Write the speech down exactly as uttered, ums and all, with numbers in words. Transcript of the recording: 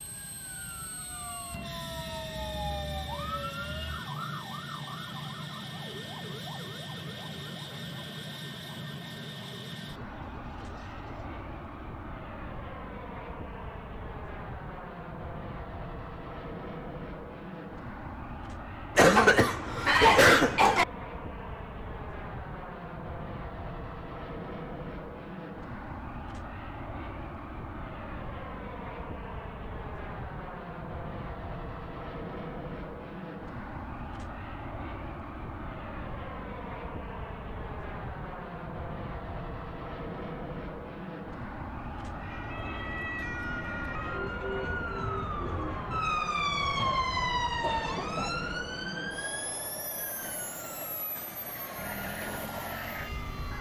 (no speech)